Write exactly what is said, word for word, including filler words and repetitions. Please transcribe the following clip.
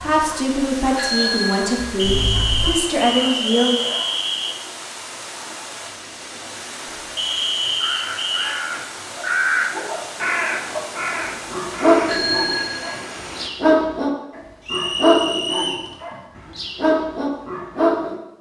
Half stupid with fatigue and want to flee, Mister Evan healed.